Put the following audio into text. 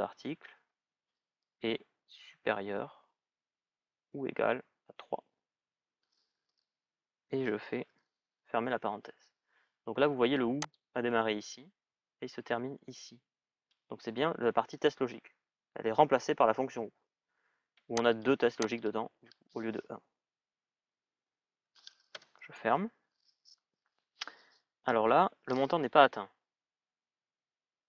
article est supérieur ou égal à 3. Et je fais fermer la parenthèse. Donc là, vous voyez le ou a démarré ici et il se termine ici. Donc c'est bien la partie test logique. Elle est remplacée par la fonction ou, où on a 2 tests logiques dedans au lieu de 1. Je ferme. Alors là, le montant n'est pas atteint.